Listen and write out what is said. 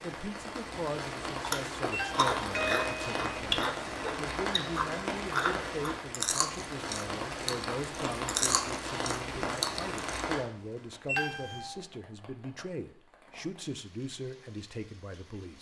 The principal cause of the success of extraordinary acceptance has been the humanity and good faith of the conscious Israel toward those provinces which surround the Almighty. Colombo discovers that his sister has been betrayed, shoots her seducer, and is taken by the police.